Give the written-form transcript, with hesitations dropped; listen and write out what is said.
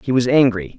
He was angry.